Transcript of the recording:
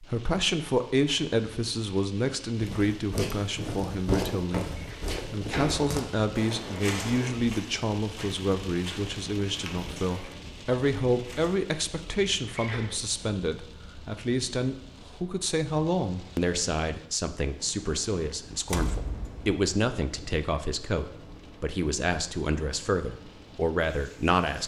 Her passion for ancient edifices was next in degree to her passion for Henry Tilney, and castles and abbeys gave usually the charm of those reveries which his image did not fill. Every hope, every expectation from him suspended, at least, and who could say how long? On their side, something supercilious and scornful. It was nothing to take off his coat, but he was asked to undress further, or rather, not asked